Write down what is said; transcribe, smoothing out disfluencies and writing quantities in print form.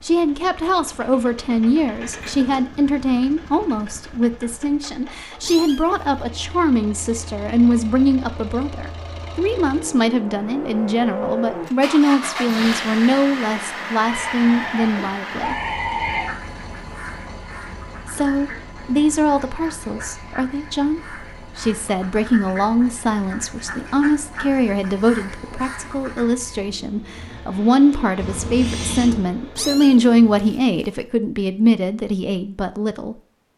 She had kept house for over 10 years. She had entertained, almost with distinction. She had brought up a charming sister and was bringing up a brother. 3 months might have done it in general, but Reginald's feelings were no less lasting than lively. "So, these are all the parcels, are they, John?" she said, breaking a long silence which the honest carrier had devoted to the practical illustration of one part of his favorite sentiment, certainly enjoying what he ate, if it couldn't be admitted that he ate but little.